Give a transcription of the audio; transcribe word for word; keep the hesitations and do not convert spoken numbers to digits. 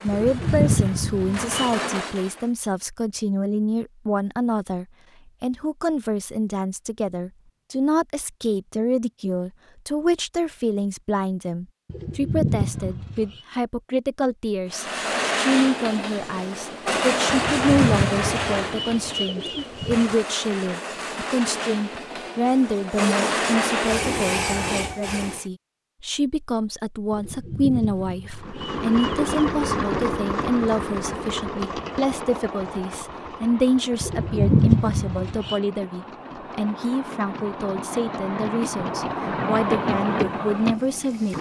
Married persons who in society place themselves continually near one another and who converse and dance together do not escape the ridicule to which their feelings blind them. She protested with hypocritical tears streaming from her eyes that she could no longer support the constraint in which she lived, a constraint rendered the more insupportable by her pregnancy. She becomes at once a queen and a wife, and it is impossible to thank and love her sufficiently, lest difficulties and dangers appeared impossible to Polidori, and he frankly told Satan the reasons why the Grand Duke would never submit